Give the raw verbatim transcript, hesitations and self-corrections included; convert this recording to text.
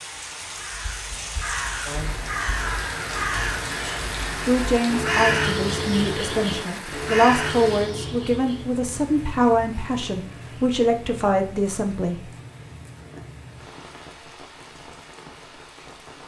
Lord James eyed the voice in mute astonishment. The last four words were given with a sudden power and passion which electrified the assembly.